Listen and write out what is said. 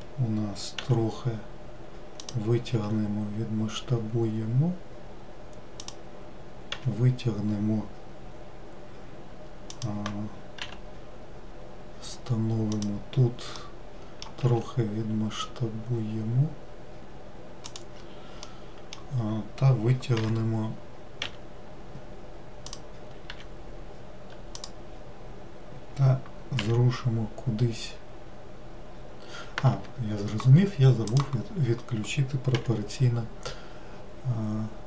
у нас трохи витягнемо, відмасштабуємо, витягнемо, встановимо тут, трохи відмасштабуємо та витягнемо та зрушимо кудись. Я зрозумів, я забув відключити пропорційне